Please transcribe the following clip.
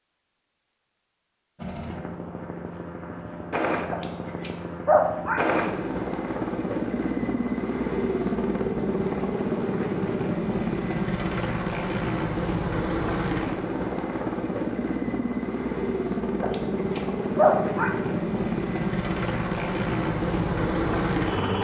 (no speech)